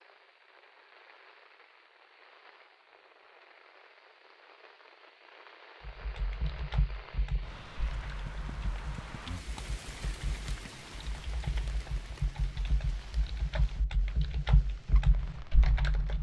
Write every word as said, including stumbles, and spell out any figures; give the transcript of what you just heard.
(no speech)